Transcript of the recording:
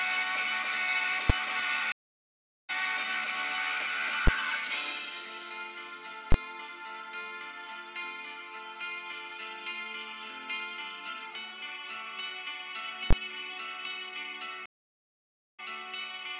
(no speech)